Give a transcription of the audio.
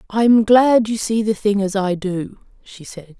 "I'm glad you see the thing as I do," she said.